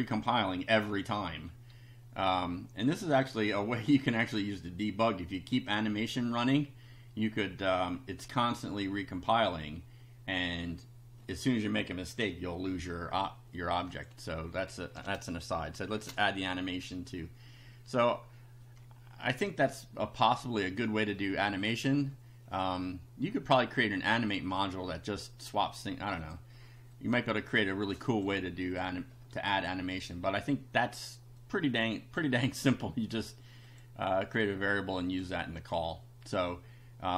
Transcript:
recompiling every time. And this is actually a way you can actually use the debug. If you keep animation running, you could, it's constantly recompiling, and as soon as you make a mistake, you'll lose your object. So that's an aside. So let's add the animation too. So I think that's possibly a good way to do animation. You could probably create an animate module that just swaps things. I don't know. You might be able to create a really cool way to do to add animation, but I think that's pretty dang simple. You just create a variable and use that in the call. So